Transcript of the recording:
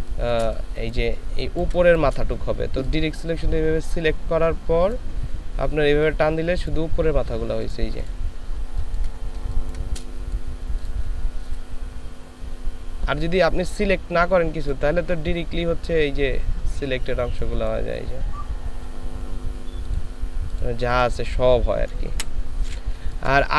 এই যে এই উপরের মাথাটুক হবে। তো ডিরেক্ট সিলেকশন এইভাবে সিলেক্ট করার পর আপনার এইভাবে টান দিলে শুধু উপরের মাথাগুলো হয়েছে। এই যে আর যদি আপনি সিলেক্ট না করেন কিছু তাহলে তো ডিরেক্টলি হচ্ছে এই যে সিলেক্টেড অংশগুলো হয়ে যায়, যে যা আছে সব হয় আর কি। আর